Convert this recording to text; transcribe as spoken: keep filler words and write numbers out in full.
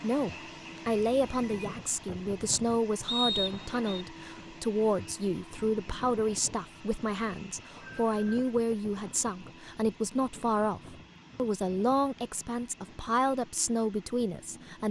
No, I lay upon the yak skin where the snow was harder and tunneled towards you through the powdery stuff with my hands, for I knew where you had sunk, and it was not far off. There was a long expanse of piled-up snow between us, and